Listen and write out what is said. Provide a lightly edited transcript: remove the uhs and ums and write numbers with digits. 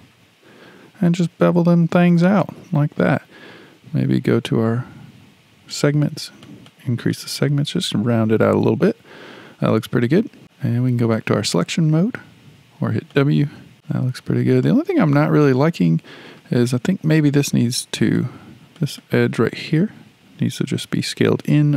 and just bevel them things out like that. Maybe go to our segments, increase the segments, just round it out a little bit. That looks pretty good. And we can go back to our selection mode or hit W. That looks pretty good. The only thing I'm not really liking is I think maybe this edge right here needs to just be scaled in